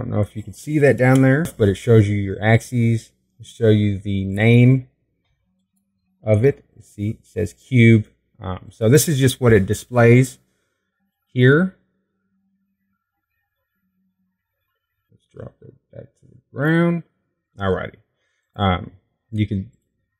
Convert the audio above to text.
I don't know if you can see that down there, but it shows you your axes. It shows you the name of it. See, it says cube. So this is just what it displays here. Let's drop it back to the ground. Alrighty. You can